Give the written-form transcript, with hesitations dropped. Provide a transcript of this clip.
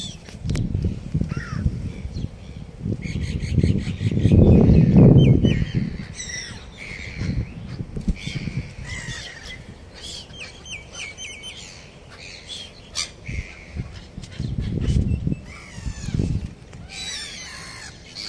(no speech)